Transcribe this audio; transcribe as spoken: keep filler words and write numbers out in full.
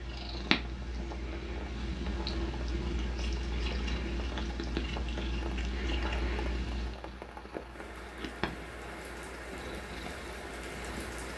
(no speech)